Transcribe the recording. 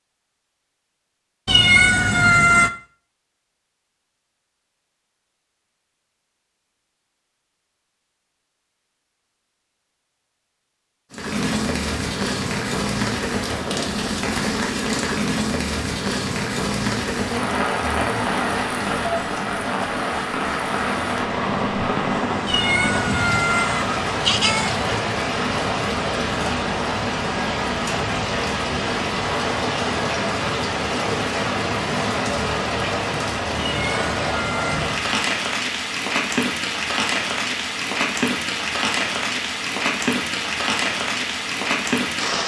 (no speech)